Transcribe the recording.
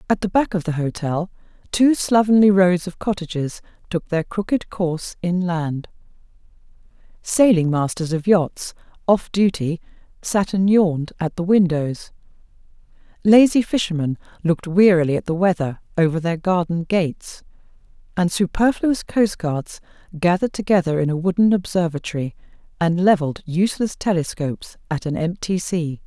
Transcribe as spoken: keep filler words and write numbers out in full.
At the back of the hotel, two slovenly rows of cottages took their crooked course inland. Sailing masters of yachts, off-duty, sat and yawned at the windows. Lazy fishermen looked wearily at the weather over their garden gates, and superfluous coastguards gathered together in a wooden observatory and levelled useless telescopes at an empty sea.